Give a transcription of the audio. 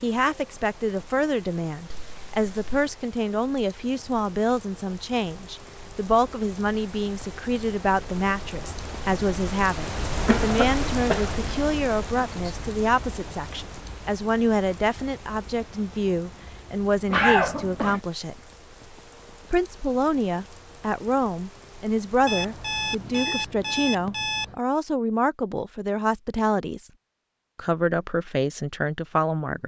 He half expected a further demand, as the purse contained only a few small bills and some change, the bulk of his money being secreted about the mattress, as was his habit. But the man turned with peculiar abruptness to the opposite section, as one who had a definite object in view and was in haste to accomplish it. Prince Polonia, at Rome, and his brother, the Duke of Strachino, are also remarkable for their hospitalities. Covered up her face and turned to follow Margaret.